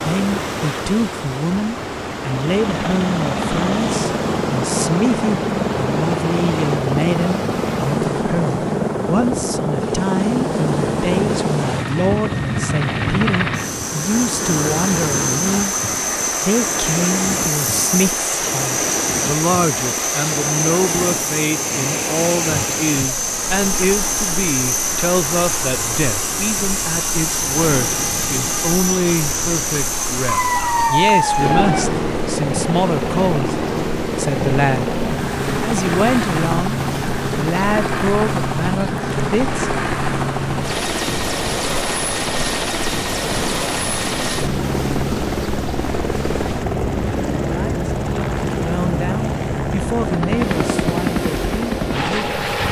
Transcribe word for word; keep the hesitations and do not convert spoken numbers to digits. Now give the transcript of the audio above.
Then he took the woman and led her in France and smithed a lovely young maiden out of her. Once on a time, in the days when our Lord and Saint Peter used to wander alone, they came to a smith's house. The largest and the nobler faith in all that is and is to be tells us that death, even at its worst, is only perfect rest. Yes, we must, since smaller cause, said the lad. As he went along, the lad pulled the mattock to bits. Right, thrown down before the neighbors swung their feet